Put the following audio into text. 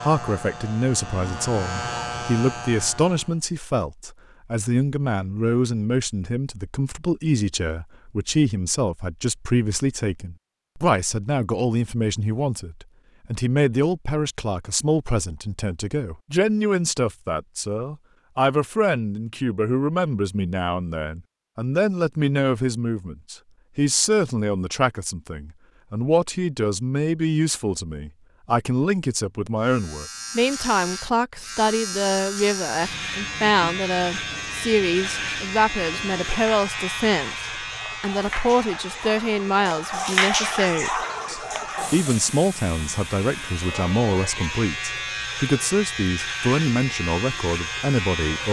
Harker affected no surprise at all. He looked the astonishment he felt as the younger man rose and motioned him to the comfortable easy-chair which he himself had just previously taken. Bryce had now got all the information he wanted, and he made the old parish clerk a small present and turned to go. "Genuine stuff that, sir. I've a friend in Cuba who remembers me now and then let me know of his movements. He's certainly on the track of something, and what he does may be useful to me. I can link it up with my own work." Meantime, Clark studied the river and found that a series of rapids made a perilous descent, and that a portage of 13 miles would be necessary. Even small towns have directories which are more or less complete. He could search these for any mention or record of anybody or